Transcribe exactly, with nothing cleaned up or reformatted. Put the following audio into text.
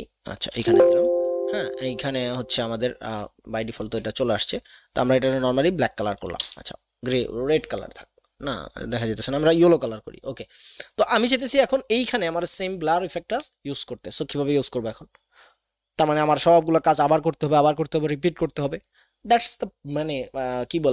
আচ্ছা এখানে দিলাম। হ্যাঁ এইখানে হচ্ছে আমাদের বাই ডিফল্ট তো এটা চলে আসছে, তো আমরা এটা নর্মালি ব্ল্যাক কালার করলাম। আচ্ছা গ্রে রেড কালার থাক না, দেখা যেতেছে না, আমরা ইয়েলো কালার করি। ওকে, তো আমি চাইতেছি এখন এইখানে আমার সেম ব্লার ইফেক্টটা ইউজ করতে। সো কীভাবে ইউজ করবো এখন? তার মানে আমার সবগুলো কাজ আবার করতে হবে, আবার করতে হবে, রিপিট করতে হবে। দ্যাটস দ্য মানে কি বলে